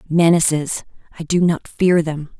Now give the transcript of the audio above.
Menaces. I do not fear them.